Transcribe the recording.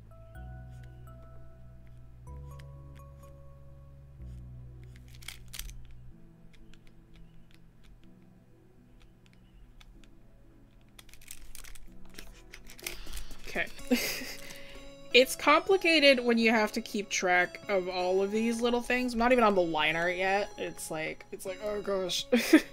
Okay. It's complicated when you have to keep track of all of these little things. I'm not even on the line art yet. It's like, oh gosh.